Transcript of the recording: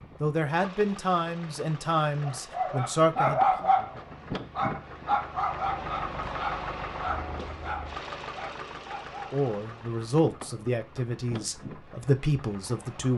though there had been times and times when Sarka had... or the results of the activities of the peoples of the two